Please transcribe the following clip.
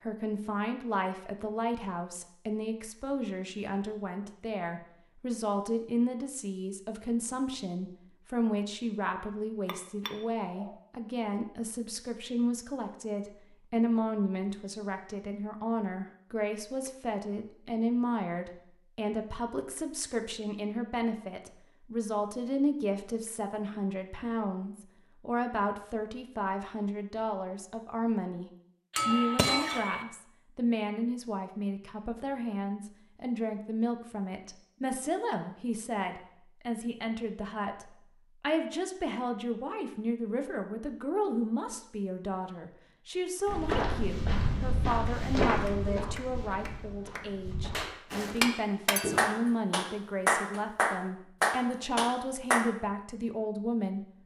Her confined life at the lighthouse and the exposure she underwent there resulted in the disease of consumption, from which she rapidly wasted away. Again, a subscription was collected, and a monument was erected in her honor. Grace was feted and admired, and a public subscription in her benefit resulted in a gift of £700, or about $3,500 of our money. Kneeling on the grass, the man and his wife made a cup of their hands and drank the milk from it. "Masilo," he said, as he entered the hut, "I have just beheld your wife near the river with a girl who must be your daughter. She is so like you." Her father and mother lived to a ripe old age, reaping benefits from the money that Grace had left them, and the child was handed back to the old woman,